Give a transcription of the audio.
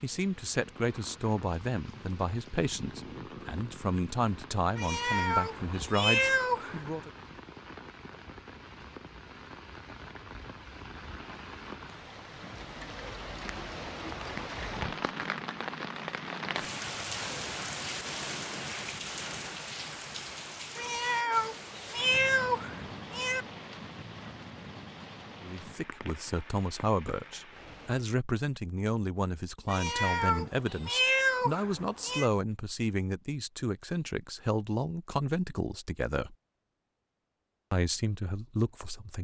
He seemed to set greater store by them than by his patients, and from time to time, on coming back from his rides, he brought a... thick with Sir Thomas Hawerburch, as representing the only one of his clientele then in evidence, and I was not slow in perceiving that these two eccentrics held long conventicles together. I seemed to look for something.